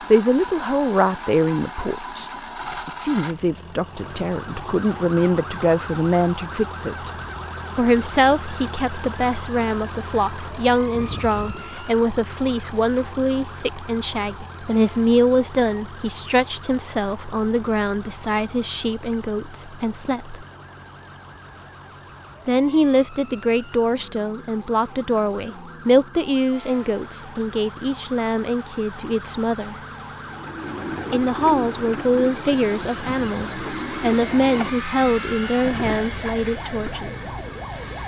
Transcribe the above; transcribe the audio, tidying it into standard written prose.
There's a little hole right there in the porch. It seems as if Dr. Tarrant couldn't remember to go for the man to fix it. For himself, he kept the best ram of the flock, young and strong, and with a fleece wonderfully thick and shaggy. When his meal was done, he stretched himself on the ground beside his sheep and goats, and slept. Then he lifted the great door stone and blocked the doorway, milked the ewes and goats, and gave each lamb and kid to its mother. In the halls were golden figures of animals, and of men who held in their hands lighted torches.